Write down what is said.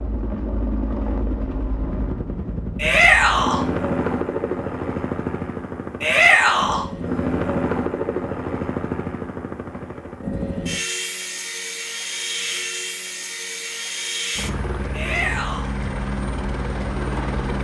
(no speech)